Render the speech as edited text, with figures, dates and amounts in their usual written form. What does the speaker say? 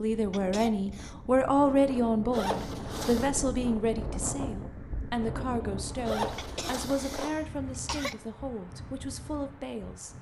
there were any, were already on board, the vessel being ready to sail, and the cargo stowed, as was apparent from the state of the hold, which was full of bales.